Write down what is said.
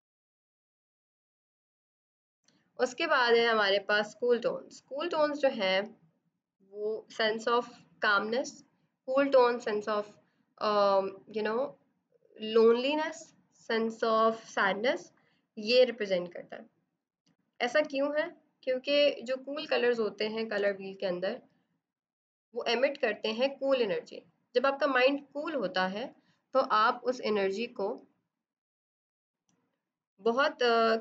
उसके बाद है हमारे पास कूल टोन्स। कूल टोन्स जो हैं वो sense of calmness, cool tone sense of loneliness, sense of sadness, ये रिप्रेजेंट करता है। ऐसा क्यों है? क्योंकि जो कूल कलर्स होते हैं कलर व्हील के अंदर वो एमिट करते हैं कूल एनर्जी। जब आपका माइंड कूल होता है तो आप उस एनर्जी को बहुत